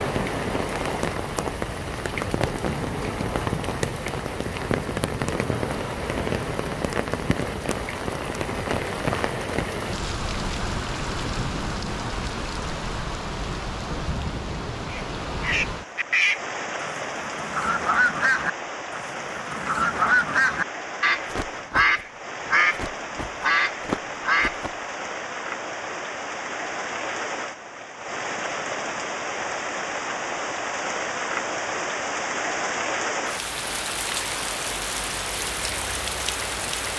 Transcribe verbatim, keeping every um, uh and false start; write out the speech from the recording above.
(no speech)